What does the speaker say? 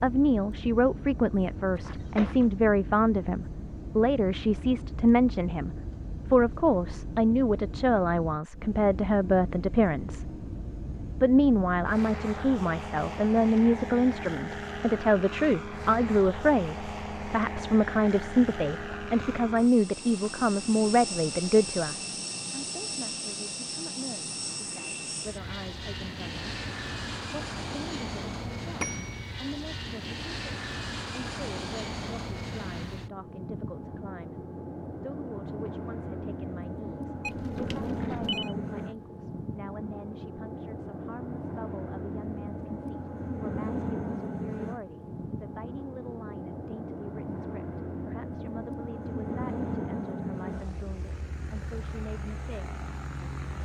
Of Neil, she wrote frequently at first, and seemed very fond of him. Later, she ceased to mention him, for of course I knew what a churl I was compared to her birth and appearance. But meanwhile I might improve myself and learn a musical instrument, and to tell the truth, I grew afraid, perhaps from a kind of sympathy, and because I knew that evil comes more readily than good to us. I think, Master, you cannot know, she said, with her eyes open suddenly. What the wonder is the and the next was the secret, and so the great rocky slide was dark and difficult to climb. Though the water which once had taken my knees, was now sliding down with my ankles. Now and then she punctured some harmless bubble of a young man's conceit, or masculine superiority, the biting little line of daintily written script. Perhaps your mother believed it was that which had entered her life and ruined it, and so she made mistakes.